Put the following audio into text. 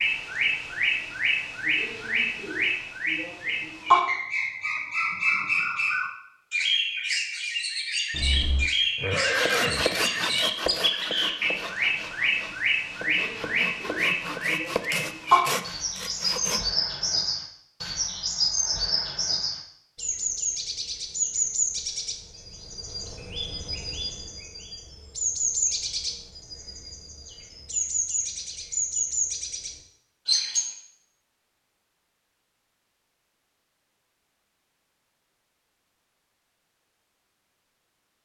(no speech)